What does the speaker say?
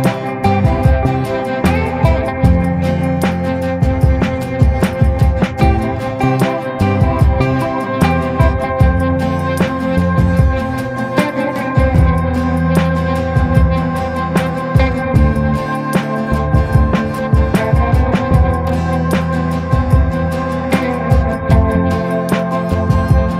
(no speech)